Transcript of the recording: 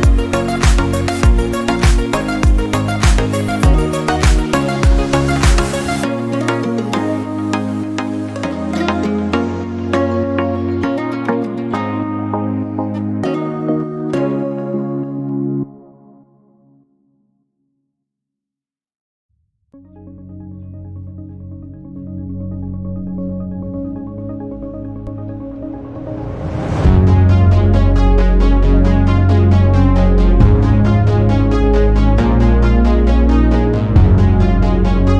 (no speech)